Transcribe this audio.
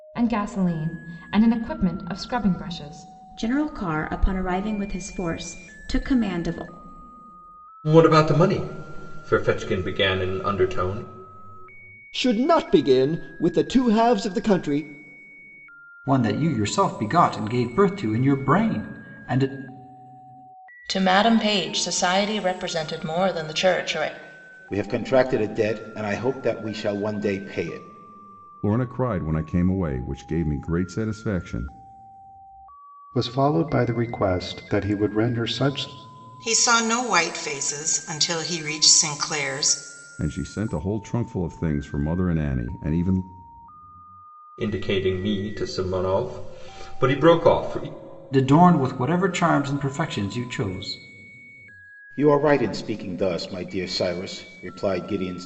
and gasoline, and an equipment of scrubbing brushes. General Carr, upon arriving with his force, took command of... What about the money? Ferfitchkin began in an undertone. Should not begin with the 2 halves of the country. One that you yourself begot and gave birth to in your brain, and... To Madam Page, society represented more than the church, or... We have contracted a debt, and I hope that we shall one day pay it. Lorna cried when I came away, which gave me great satisfaction. Was followed by the request that he would render such... He saw no white faces until he reached Sinclair's. And she sent a whole trunk full of things for Mother and Annie, and even... indicating me to Simonov, but he broke off. Adorned with whatever charms and perfections you chose. You are right in speaking thus, my dear Cyrus, replied Gideon